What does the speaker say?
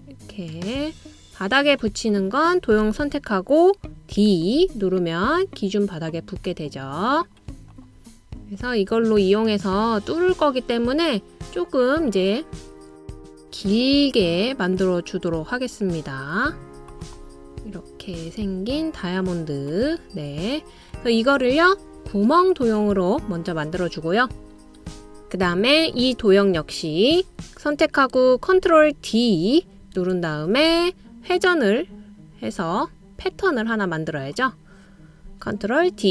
이렇게 바닥에 붙이는 건 도형 선택하고 D 누르면 기준 바닥에 붙게 되죠. 그래서 이걸로 이용해서 뚫을 거기 때문에 조금 이제 길게 만들어 주도록 하겠습니다. 이렇게 생긴 다이아몬드. 네. 그래서 이거를요, 구멍 도형으로 먼저 만들어 주고요. 그 다음에 이 도형 역시 선택하고 컨트롤 D 누른 다음에 회전을 해서 패턴을 하나 만들어야죠. 컨트롤 D